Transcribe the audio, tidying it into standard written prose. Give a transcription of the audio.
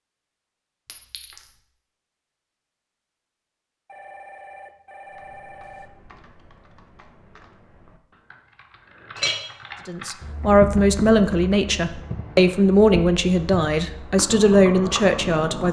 Are of the most melancholy nature. From the morning when she had died, I stood alone in the churchyard by